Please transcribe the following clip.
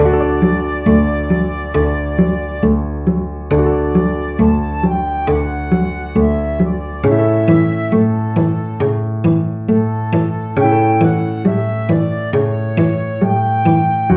(no speech)